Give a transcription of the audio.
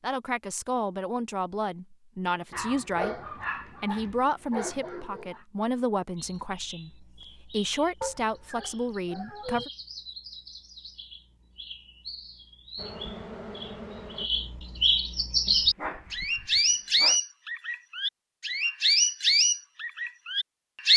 That'll crack a skull, but it won't draw blood. Not if it's used right. And he brought from his hip pocket one of the weapons in question. A short, stout, flexible reed covered...